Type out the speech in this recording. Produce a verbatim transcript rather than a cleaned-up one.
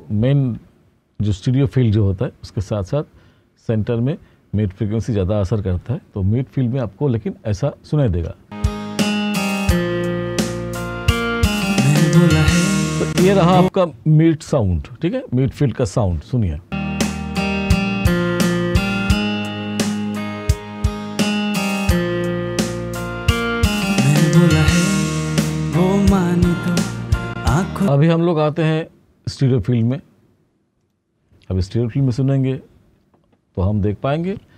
Main जो stereo field जो होता है उसके साथ साथ सेंटर में मिड फ्रीक्वेंसी ज़्यादा असर करता है, तो मिड फील्ड में आपको लेकिन ऐसा सुनाई देगा। तो ये रहा आपका मिड साउंड, ठीक है, मिड फील्ड का साउंड सुनिए। अभी हम लोग आते हैं स्टीरियो फील्ड में। अब स्टीरियो फील्ड में सुनेंगे तो हम देख पाएंगे